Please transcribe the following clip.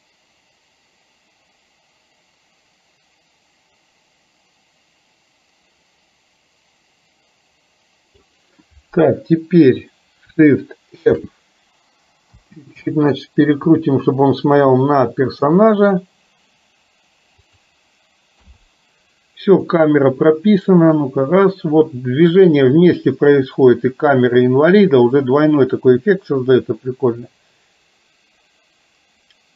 Так, теперь Shift F. Чуть, значит, перекрутим, чтобы он смотрел на персонажа. Все, камера прописана. Ну-ка, раз. Вот движение вместе происходит и камера инвалида. Уже двойной такой эффект создается, прикольно.